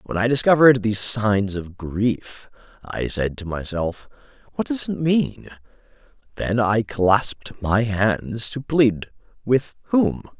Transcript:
When I discovered these signs of grief, I said to myself, "What does it mean?" Then I clasped my hands to plead. With whom?